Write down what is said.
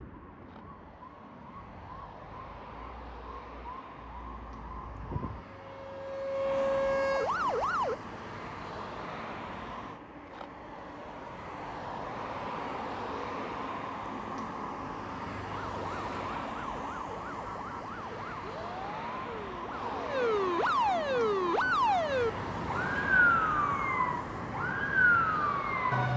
(no speech)